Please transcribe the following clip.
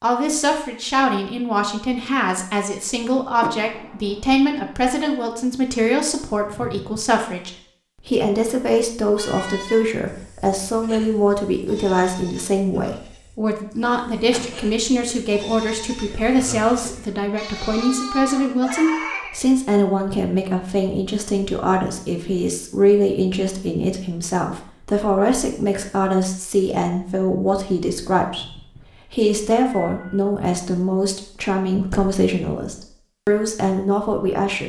All this suffrage shouting in Washington has as its single object the attainment of President Wilson's material support for equal suffrage. He anticipates those of the future, as so many more to be utilized in the same way. Were not the district commissioners who gave orders to prepare the cells the direct appointees of President Wilson? Since anyone can make a thing interesting to others if he is really interested in it himself, the thoracic makes others see and feel what he describes. He is therefore known as the most charming conversationalist. Thrills and novel reactions